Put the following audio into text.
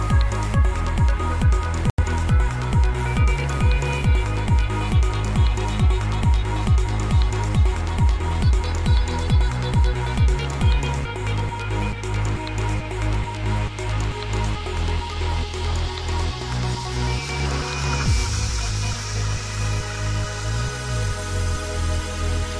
(no speech)